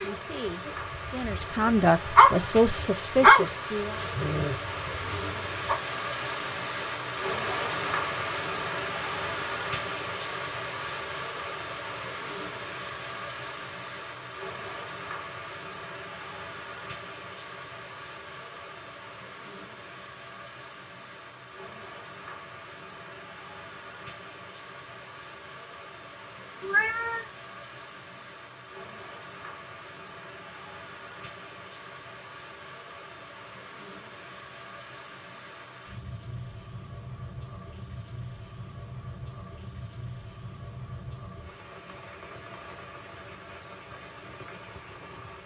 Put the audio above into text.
You see, Skinner's conduct was so suspicious throughout.